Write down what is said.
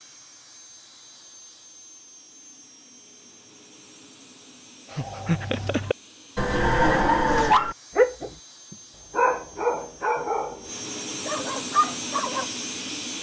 (no speech)